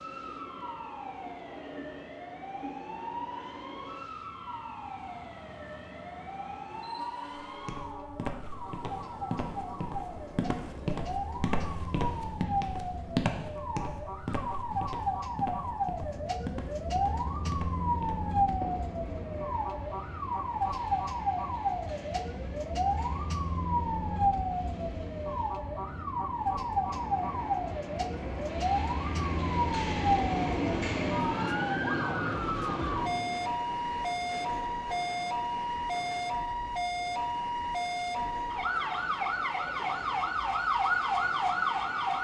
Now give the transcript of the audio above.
(no speech)